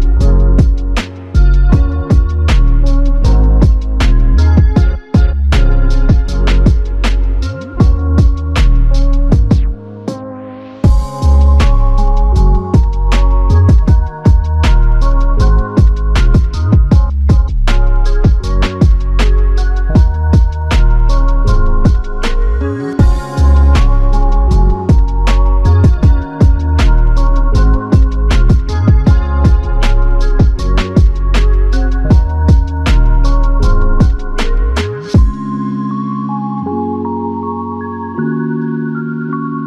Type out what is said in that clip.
(no speech)